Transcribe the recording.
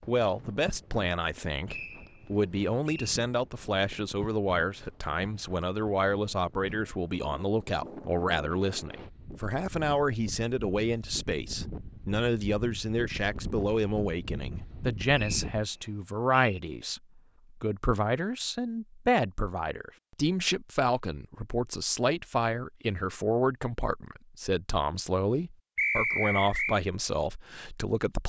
Well, the best plan, I think, would be only to send out the flashes over the wires at times when other wireless operators will be on the lookout, or rather listening. For half an hour he sent it away into space, none of the others in their shacks below him awakening. The Genus has two varieties, good providers and bad providers. Steamship Falcon reports a slight fire in her forward compartment, said Tom slowly. Parker went off by himself to look at the